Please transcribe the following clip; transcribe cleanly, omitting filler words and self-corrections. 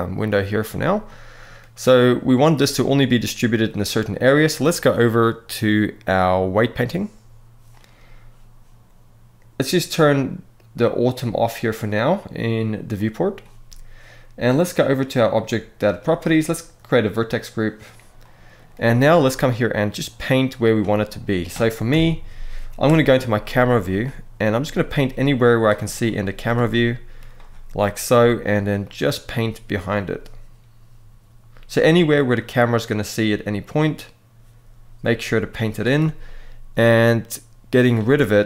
window here for now. So we want this to only be distributed in a certain area. So let's go over to our weight painting. Let's just turn the autumn off here for now in the viewport. And let's go over to our object data properties. Let's create a vertex group. And now let's come here and just paint where we want it to be. So for me, I'm going to go into my camera view and I'm just going to paint anywhere where I can see in the camera view, like so, and then just paint behind it. So anywhere where the camera is going to see at any point, make sure to paint it in, and getting rid of it,